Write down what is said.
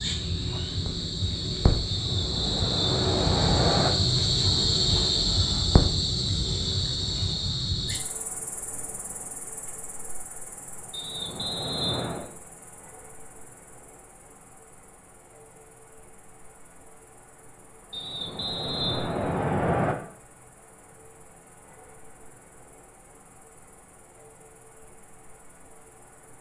(no speech)